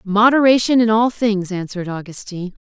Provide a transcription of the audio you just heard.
Moderation in all things, answered Augustine.